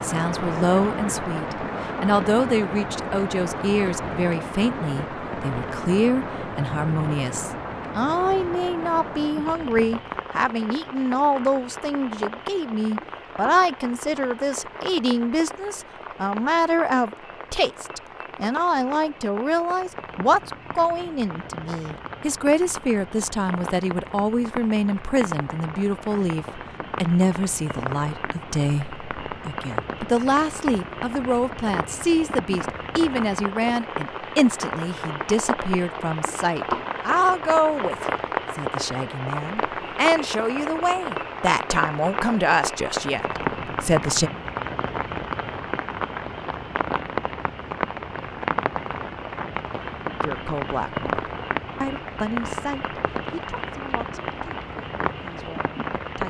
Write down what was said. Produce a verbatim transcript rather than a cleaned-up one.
The sounds were low and sweet, and although they reached Ojo's ears very faintly, they were clear and harmonious. I may not be hungry, having eaten all those things you gave me, but I consider this eating business a matter of taste, and I like to realize what's going into me. His greatest fear at this time was that he would always remain imprisoned in the beautiful leaf and never see the light of day again. But the last leaf of the row of plants seized the beast even as he ran, and instantly he disappeared from sight. I'll go with you, said the Shaggy Man, and show you the way. That time won't come to us just yet, said the Shaggy Man. Your coal-black one. Right, funny sight. He talks and walks.